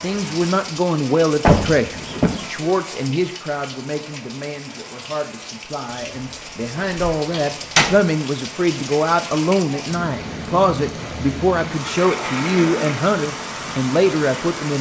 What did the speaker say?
Things were not going well at the treasury. Schwartz and his crowd were making demands that were hard to comply, and behind all that, Fleming was afraid to go out alone at night. The closet, before I could show it to you and Hunter, and later I put them in